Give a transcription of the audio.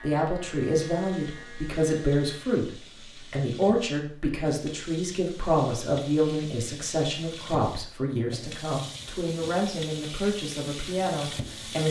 The apple tree is valued because it bears fruit, and the orchard because the trees give promise of yielding a succession of crops for years to come. Between the renting and the purchase of a piano and